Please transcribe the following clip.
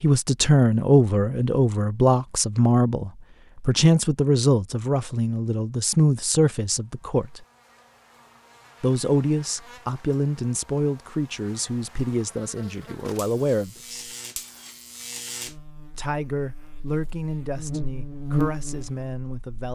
He was to turn over and over blocks of marble, perchance with the result of ruffling a little the smooth surface of the court. Those odious, opulent, and spoiled creatures whose pity has thus injured you are well aware of this. Tiger, lurking in destiny, caresses man with a